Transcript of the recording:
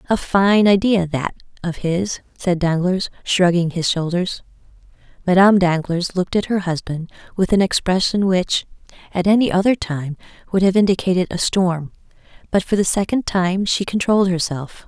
A fine idea, that, of his, said Danglars, shrugging his shoulders. Madame Danglars looked at her husband with an expression which, at any other time, would have indicated a storm, but for the second time she controlled herself.